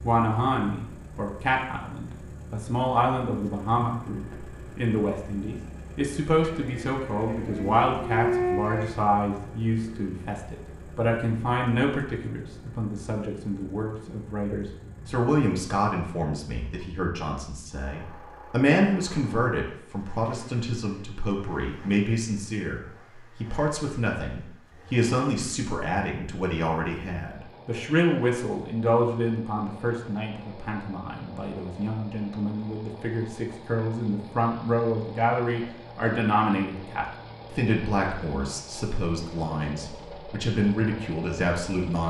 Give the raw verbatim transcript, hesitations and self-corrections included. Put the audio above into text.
Guanahani, or Cat Island, a small island of the Bahama group in the West Indies, is supposed to be so called because wild cats of large size used to infest it, but I can find no particulars upon the subjects in the works of writers. Sir William Scott informs me that he heard Johnson say, "A man who is converted from Protestantism to Popery may be sincere. He parts with nothing. He is only superadding to what he already had." The shrill whistle indulged in upon the first night of the pantomime by those young gentlemen with the figure six curls in the front row of the gallery are denominated cattle. Thinted Blackmore's supposed lines, which have been ridiculed as absolute nonsense,